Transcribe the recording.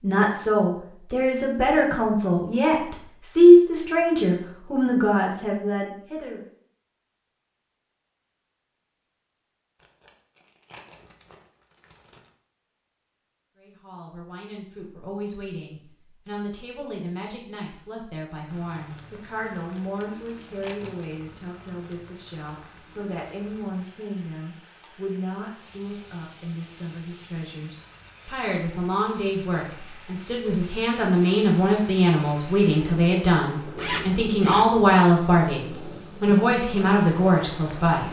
Not so. There is a better counsel yet. Seize the stranger whom the gods have led hither. Great hall where wine and fruit were always waiting, and on the table lay the magic knife left there by Huarn. The cardinal mournfully carried away the telltale bits of shell, so that anyone seeing them would not look up and discover his treasures. Tired with a long day's work, and stood with his hand on the mane of one of the animals, waiting till they had done, and thinking all the while of Bardi, when a voice came out of the gorge close by.